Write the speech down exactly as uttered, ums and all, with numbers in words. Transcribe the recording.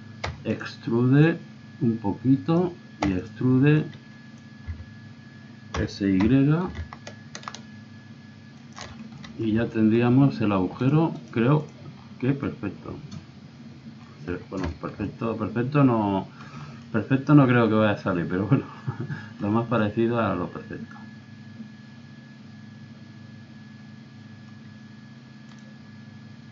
extrude un poquito y extrude S Y y ya tendríamos el agujero, creo que perfecto. Bueno, perfecto, perfecto no, perfecto no creo que vaya a salir, pero bueno, lo más parecido a lo perfecto.